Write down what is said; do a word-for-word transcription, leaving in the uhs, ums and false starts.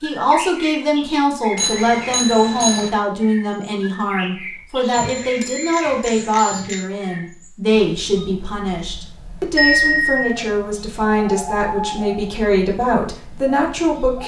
He also gave them counsel to let them go home without doing them any harm, for that if they did not obey God herein, they should be punished. In the days when furniture was defined as that which may be carried about, the natural book